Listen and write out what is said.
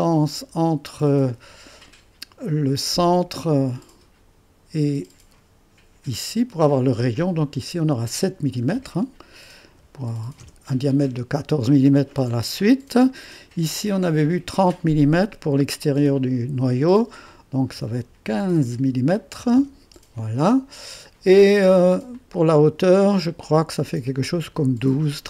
entre le centre et ici pour avoir le rayon. Donc ici on aura 7 mm pour avoir un diamètre de 14 mm par la suite. Ici on avait vu 30 mm pour l'extérieur du noyau, donc ça va être 15 mm. Voilà. Et pour la hauteur, je crois que ça fait quelque chose comme 12-13